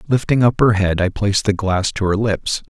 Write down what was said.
Lifting up her head, I placed the glass to her lips.